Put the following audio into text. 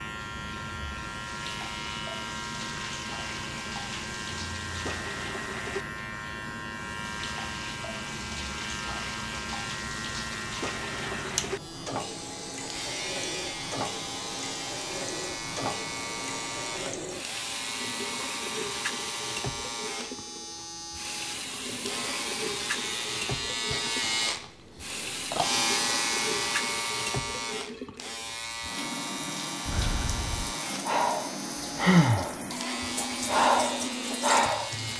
(no speech)